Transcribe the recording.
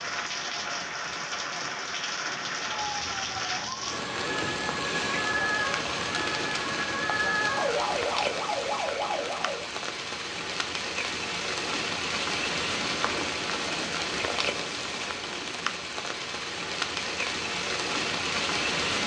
(no speech)